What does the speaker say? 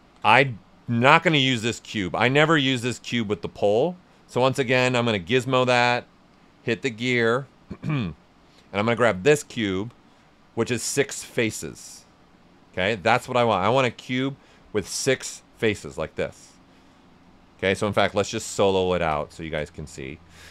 I'm not going to use this cube. I never use this cube with the pole. So once again, I'm going to gizmo that, hit the gear, and I'm going to grab this cube, which is 6 faces. Okay, that's what I want. I want a cube with 6 faces like this. Okay, so in fact, let's just solo it out so you guys can see.